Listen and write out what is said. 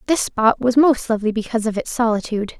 This spot was most lovely because of its solitude.